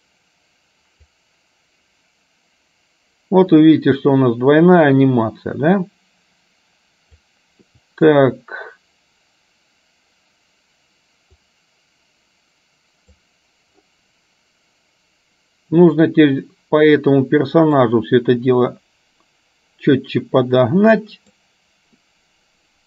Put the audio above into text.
Вот вы видите, что у нас двойная анимация, да? Так. Нужно теперь по этому персонажу все это дело четче подогнать.